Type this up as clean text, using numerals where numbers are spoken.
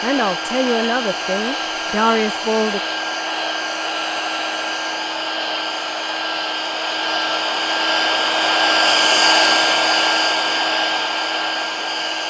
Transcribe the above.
And I'll tell you another thing, Darius boiled a